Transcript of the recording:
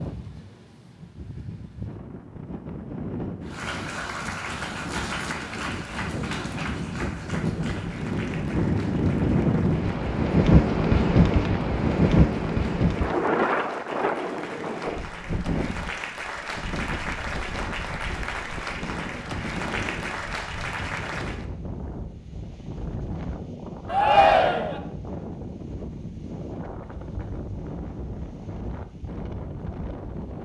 (no speech)